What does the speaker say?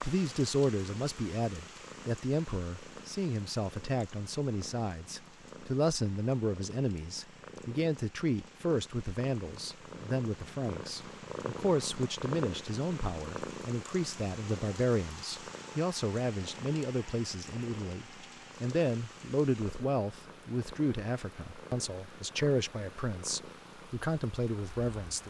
To these disorders it must be added that the emperor, seeing himself attacked on so many sides, to lessen the number of his enemies, began to treat first with the Vandals, then with the Franks, a course which diminished his own power and increased that of the barbarians. He also ravaged many other places in Italy, and then, loaded with wealth, withdrew to Africa. The consul was cherished by a prince who contemplated with reverence the